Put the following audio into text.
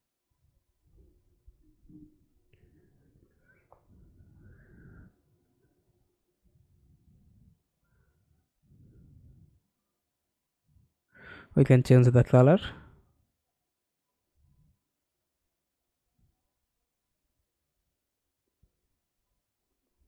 We can change the color.